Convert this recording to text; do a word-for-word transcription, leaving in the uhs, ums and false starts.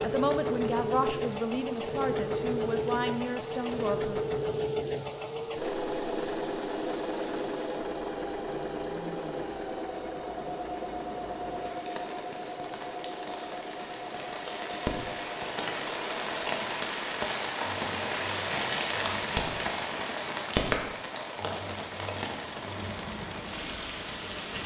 at the moment when Gavroche was relieving a sergeant who was lying near a stone doorpost.